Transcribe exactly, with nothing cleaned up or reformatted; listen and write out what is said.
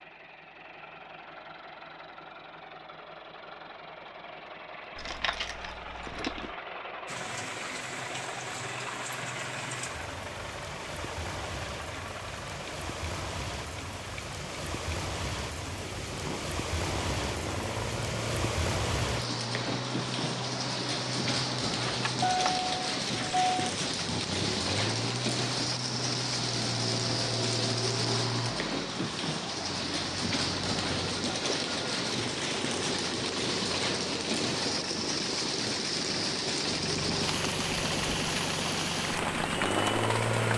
(no speech)